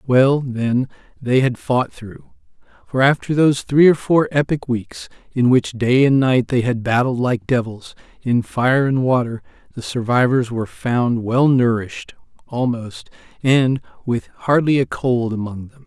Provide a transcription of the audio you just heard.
Well, then, they had fought through. For after those 3 or 4 epic weeks, in which day and night they had battled like devils, in fire and water, the survivors were found well nourished, almost, and with hardly a cold among them.